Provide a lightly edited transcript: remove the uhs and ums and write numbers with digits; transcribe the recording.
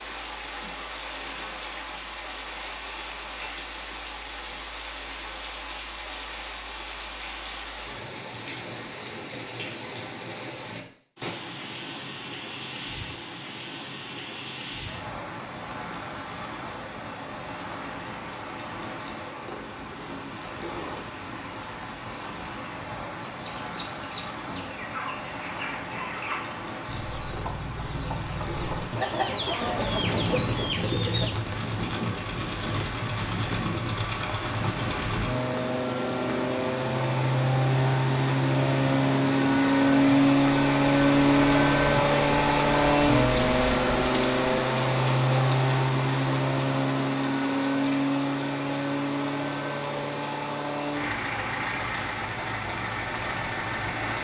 (no speech)